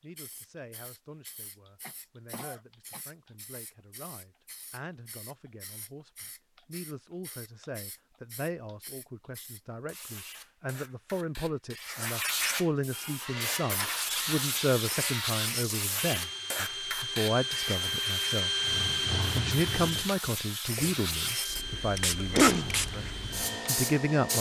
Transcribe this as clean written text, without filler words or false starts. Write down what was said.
Needless to say how astonished they were when they heard that Mr. Franklin Blake had arrived, and had gone off again on horseback. Needless also to say that they asked awkward questions directly, and that the foreign politics and the falling asleep in the sun wouldn't serve a second time over with them, before I'd discovered it myself. And she had come to my cottage to wheedle me, if I may use it, into giving up